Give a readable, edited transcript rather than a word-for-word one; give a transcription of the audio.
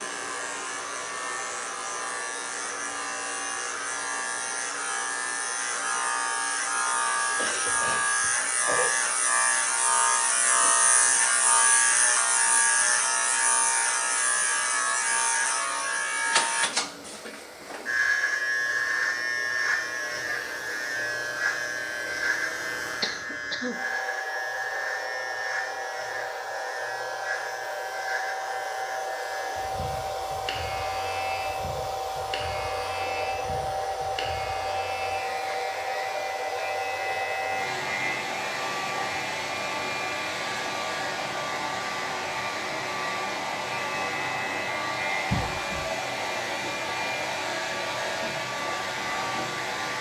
(no speech)